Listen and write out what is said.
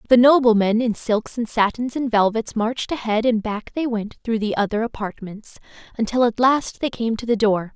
The noblemen in silks and satins and velvets marched ahead, and back they went through the other apartments, until at last they came to the door.